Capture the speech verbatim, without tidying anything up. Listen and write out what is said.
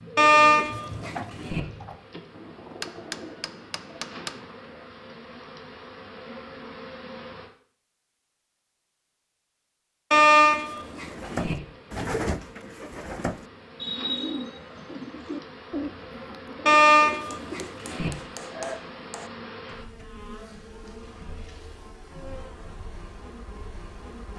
(no speech)